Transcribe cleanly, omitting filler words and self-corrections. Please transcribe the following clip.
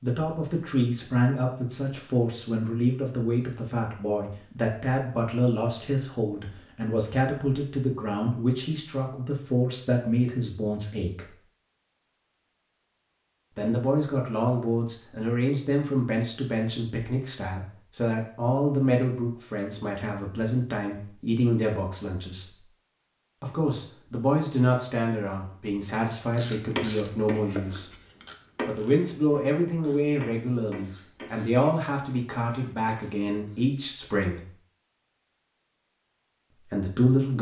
The top of the tree sprang up with such force when relieved of the weight of the fat boy that Tad Butler lost his hold and was catapulted to the ground, which he struck with a force that made his bones ache. Then the boys got long boards and arranged them from bench to bench in picnic style, so that all the Meadowbrook friends might have a pleasant time eating their box lunches. Of course, the boys did not stand around, being satisfied they could be of no more use. But the winds blow everything away regularly, and they all have to be carted back again each spring. And the two little